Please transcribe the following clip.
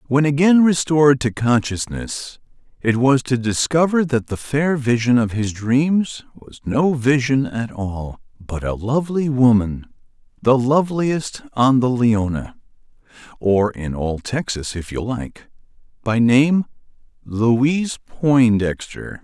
When again restored to consciousness, it was to discover that the fair vision of his dreams was no vision at all, but a lovely woman, the loveliest on the Leona, or in all Texas if you like, by name Louise Poindexter.